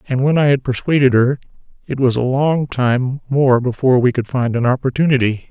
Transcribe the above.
and when I had persuaded her, it was a long time more before we could find an opportunity.